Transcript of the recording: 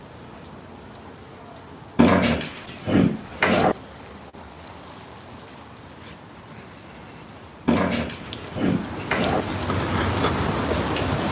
(no speech)